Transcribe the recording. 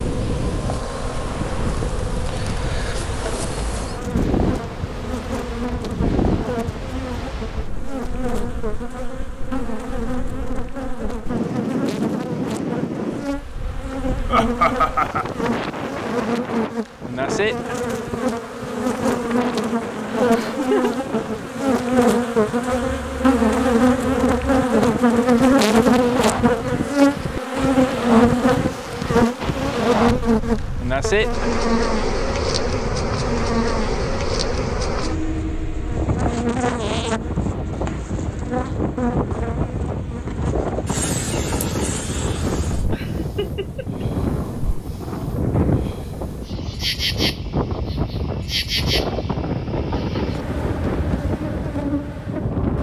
And that's it. And that's it.